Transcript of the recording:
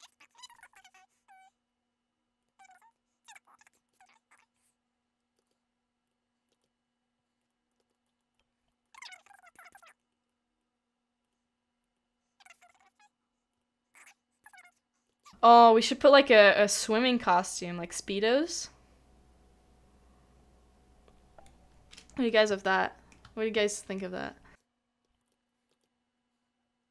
Oh, we should put like a swimming costume, like Speedos. What do you guys have that? What do you guys think of that?